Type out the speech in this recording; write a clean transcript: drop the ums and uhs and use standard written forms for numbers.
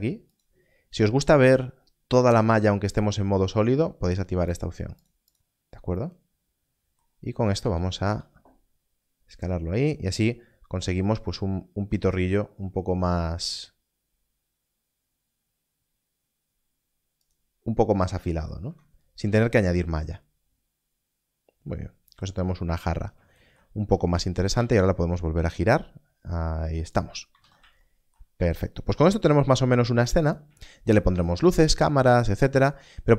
Aquí. Si os gusta ver toda la malla aunque estemos en modo sólido, podéis activar esta opción. ¿De acuerdo? Y con esto vamos a escalarlo ahí y así conseguimos pues un pitorrillo un poco más afilado, ¿no? Sin tener que añadir malla. Muy bien. Con esto tenemos una jarra un poco más interesante y ahora la podemos volver a girar. Ahí estamos. Perfecto. Pues con esto tenemos más o menos una escena. Ya le pondremos luces, cámaras, etcétera. Pero